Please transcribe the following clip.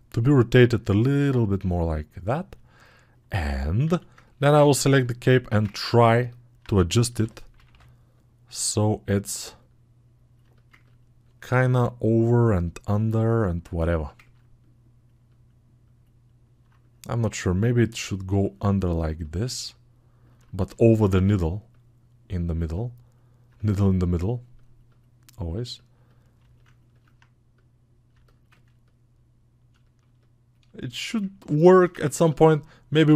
to be rotated a little bit more like that. And then I will select the cape and try to adjust it so it's kind of over and under and whatever. I'm not sure, maybe it should go under like this, but over the needle in the middle. Needle in the middle, always. It should work at some point. Maybe